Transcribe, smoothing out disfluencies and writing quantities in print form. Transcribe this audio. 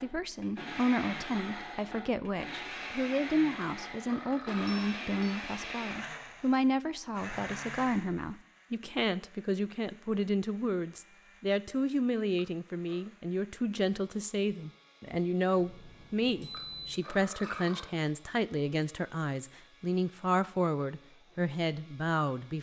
The person, owner or tenant, I forget which, who lived in the house was an old woman named Dona Pascuala, whom I never saw without a cigar in her mouth. You can't, because you can't put it into words. They are too humiliating for me, and you're too gentle to say them. And you know me. She pressed her clenched hands tightly against her eyes, leaning far forward, her head bowed before